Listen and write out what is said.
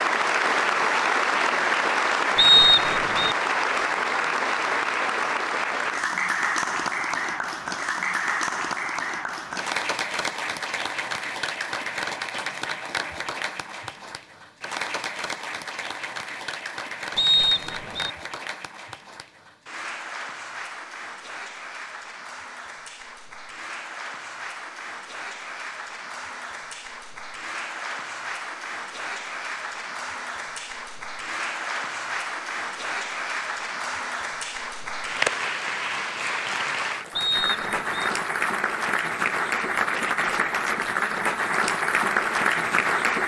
(no speech)